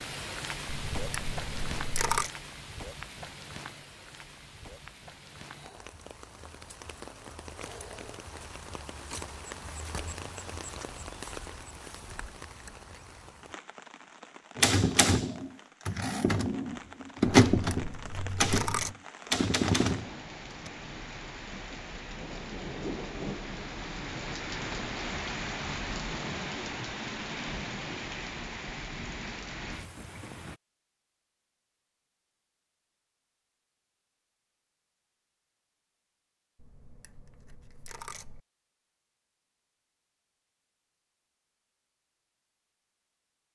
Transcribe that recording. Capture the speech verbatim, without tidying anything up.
(no speech)